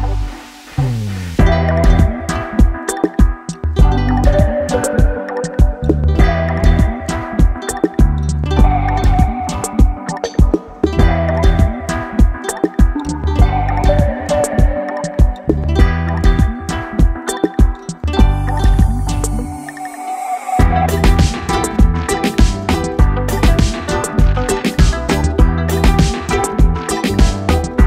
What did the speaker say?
(no speech)